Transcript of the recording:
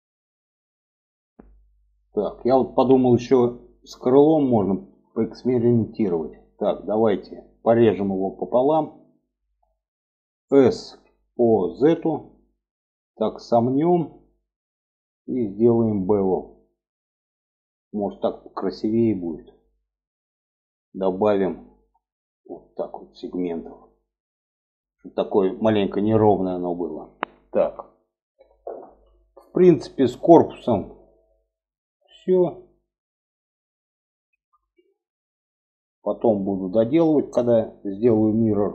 Так, я вот подумал, еще с крылом можно поэкспериментировать. Так, давайте порежем его пополам. S по Z. Так, сомнем и сделаем bevel. Может, так красивее будет. Добавим вот так вот сегментов. Чтобы такое маленько неровное оно было. Так. В принципе, с корпусом все. Потом буду доделывать, когда сделаю mirror.